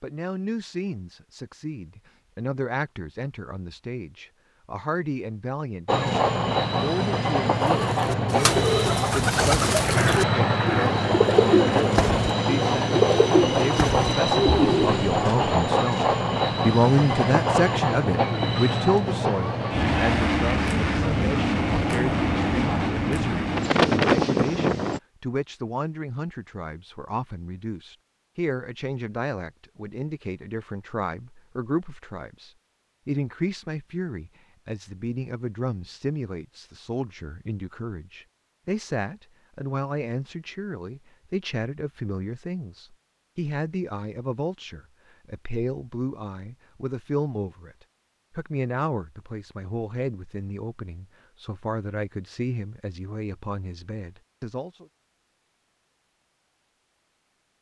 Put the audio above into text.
But now new scenes succeed, and other actors enter on the stage. A hardy and valiant bold belonging to that section of it which tilled the soil and the degradation to which the wandering hunter tribes were often reduced. Here, a change of dialect would indicate a different tribe or group of tribes. It increased my fury as the beating of a drum stimulates the soldier into courage. They sat, and while I answered cheerily, they chatted of familiar things. He had the eye of a vulture, a pale blue eye with a film over it. Took me an hour to place my whole head within the opening, so far that I could see him as he lay upon his bed.